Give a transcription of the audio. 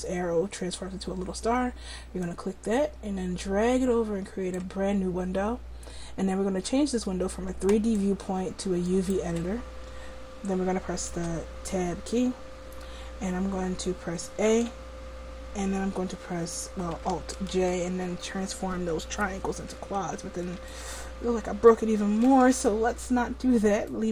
arrow transforms into a little star. You're going to click that and then drag it over and create a brand new window. And then we're going to change this window from a 3D viewpoint to a UV editor. Then we're going to press the tab key, and I'm going to press A, and then I'm going to press Alt J, and then transform those triangles into quads. But then it looks like I broke it even more, so let's not do that.